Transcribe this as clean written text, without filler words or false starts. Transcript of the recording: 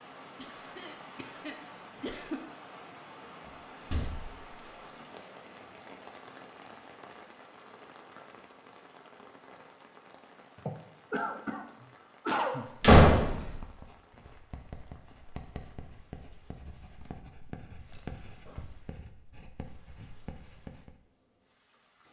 (no speech)